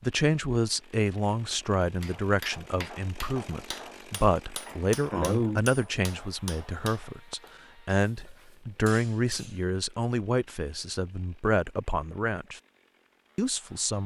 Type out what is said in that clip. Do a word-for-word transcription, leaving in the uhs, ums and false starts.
The change was a long stride in the direction of improvement, but later Hello. on, another change was made to Herefords, and during recent years, only white faces have been bred upon the ranch. Useful summer